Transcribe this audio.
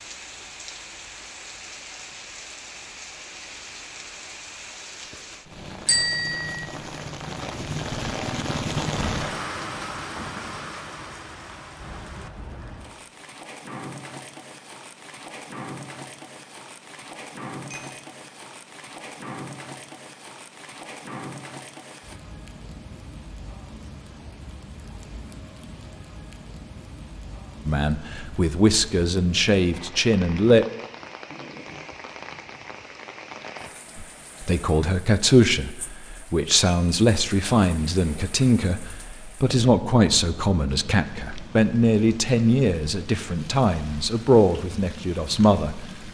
Man with whiskers and shaved chin and lip. They called her Katusha, which sounds less refined than Katinka, but is not quite so common as Katka. Spent nearly 10 years at different times abroad with Nekhlyudov's mother,